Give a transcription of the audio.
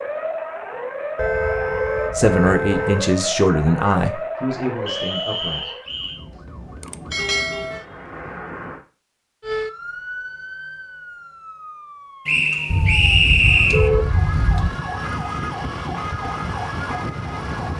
7 or 8 inches shorter than I. He was able to stand upright.